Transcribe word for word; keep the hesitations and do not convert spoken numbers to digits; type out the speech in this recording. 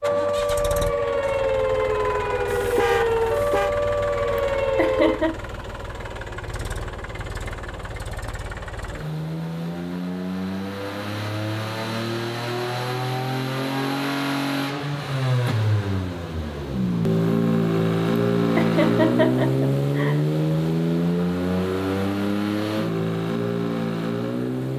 (no speech)